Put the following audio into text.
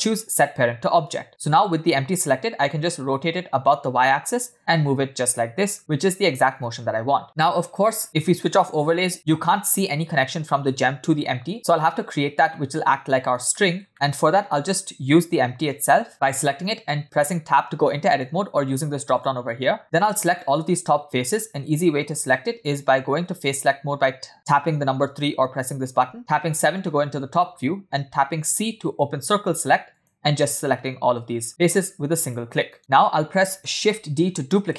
choose set parent to object. So now with the empty selected, I can just rotate it about the y-axis and move it just like this, which is the exact motion that I want. Now, of course, if we switch off overlays, you can't see any connection from the gem to the empty. So I'll have to create that, which will act like our string. And for that, I'll just use the empty itself by selecting it and pressing tab to go into edit mode or using this drop down over here. Then I'll select all of these top faces. An easy way to select it is by going to face select mode by tapping the number 3 or pressing this button, tapping 7 to go into the top view, and tapping C to open circle select, and just selecting all of these faces with a single click. Now I'll press Shift D to duplicate